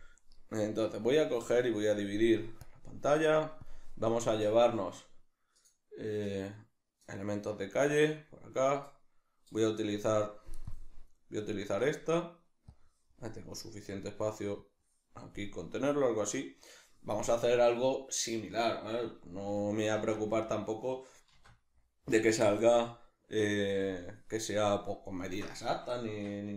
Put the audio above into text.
Entonces voy a coger y voy a dividir la pantalla. Vamos a llevarnos elementos de calle por acá. Voy a utilizar esta. Ahí tengo suficiente espacio aquí contenerlo, algo así. Vamos a hacer algo similar, ¿vale? No me voy a preocupar tampoco de que salga, que sea pues, con medidas exactas ni